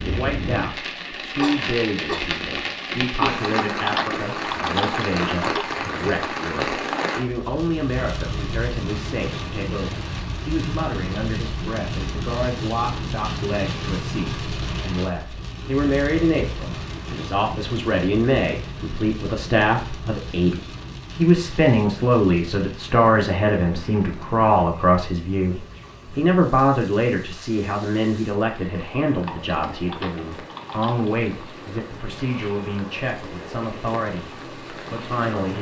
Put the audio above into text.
wiped out 2 billion people, depopulated Africa, most of Asia, wrecked Europe, leaving only America comparatively safe to take over. He was muttering under his breath as the guards walked Doc's legs to a seat and left. They were married in April, and his office was ready in May, complete with a staff of 80. He was spinning slowly so that stars ahead of him seemed to crawl across his view. He never bothered later to see how the men he'd elected had handled the jobs he had given them. Hung waited, as if the procedure were being checked with some authority. But finally,